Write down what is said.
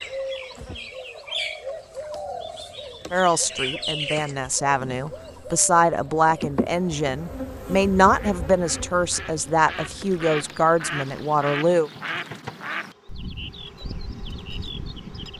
Earl Street and Van Ness Avenue, beside a blackened engine, may not have been as terse as that of Hugo's guardsmen at Waterloo.